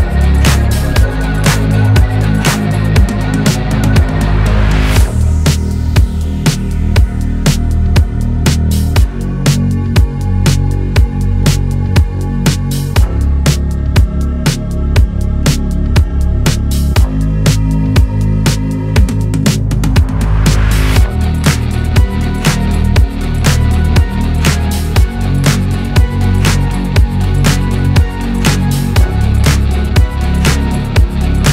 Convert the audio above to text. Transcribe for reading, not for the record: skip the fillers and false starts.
(no speech)